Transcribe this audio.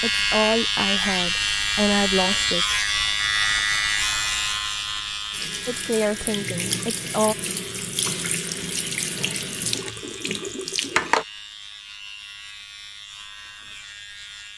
It's all I had, and I've lost it. It's clear thinking. It's all...